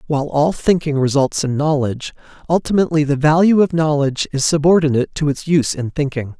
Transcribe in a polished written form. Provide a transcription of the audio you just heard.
While all thinking results in knowledge, ultimately the value of knowledge is subordinate to its use in thinking.